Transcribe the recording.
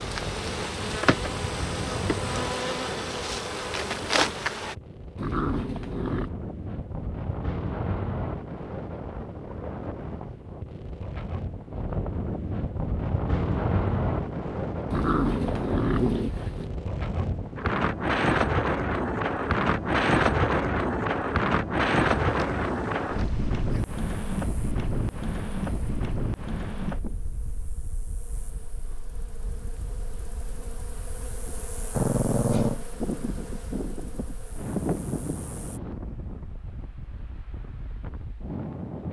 (no speech)